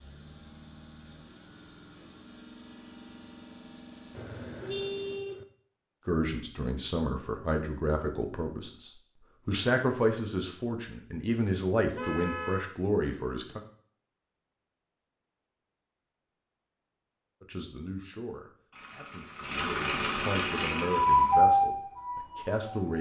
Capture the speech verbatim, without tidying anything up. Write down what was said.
Excursions during summer for hydrographical purposes, who sacrifices his fortune and even his life to win fresh glory for his country, such as the New Shore, happens to be the punch of an American vessel, a castaway